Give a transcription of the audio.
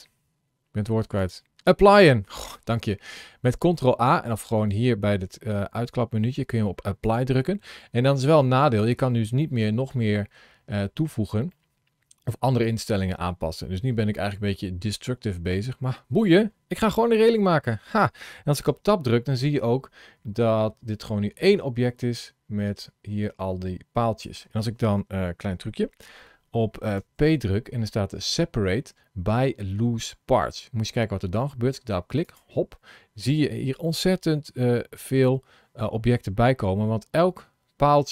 Ik ben het woord kwijt. Applyen. Dank je. Met Ctrl-A en of gewoon hier bij het uitklapmenuutje kun je op Apply drukken. En dan is wel een nadeel. Je kan dus niet meer nog meer toevoegen of andere instellingen aanpassen. Dus nu ben ik eigenlijk een beetje destructive bezig. Maar boeien, ik ga gewoon een reling maken. Ha. En als ik op Tab druk, dan zie je ook dat dit gewoon nu 1 object is met hier al die paaltjes. En als ik dan, klein trucje, op P druk en er staat Separate by Loose Parts. Moet je kijken wat er dan gebeurt. Als ik daarop klik, hop, zie je hier ontzettend veel objecten bijkomen. Want elk paaltje